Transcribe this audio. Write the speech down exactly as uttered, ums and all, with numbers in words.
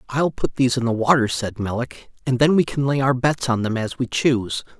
"I'll put these in the water," said Melek, "and then we can lay our bets on them as we choose."